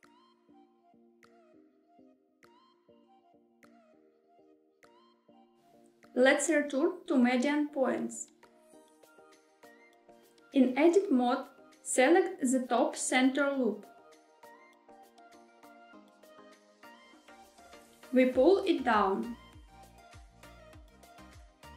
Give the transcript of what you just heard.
Let's return to median points. In Edit mode, select the top center loop. We pull it down.